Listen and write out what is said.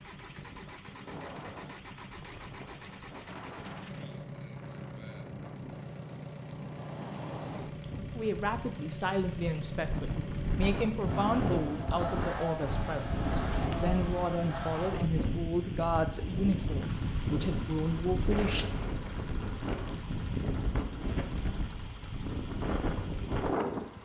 We rapidly, silently, and respectfully, making profound bows out of the august presence. Then Rawdon followed in his old guard's uniform, which had grown woefully